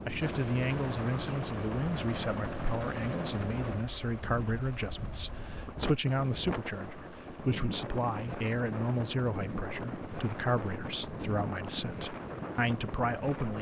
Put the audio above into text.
I shifted the angles and incidence of the wings, reset my propeller angles, and made the necessary carburetor adjustments, switching on the supercharger, which would supply air at normal zero height pressure to the carburetors throughout my descent. Trying to pry openly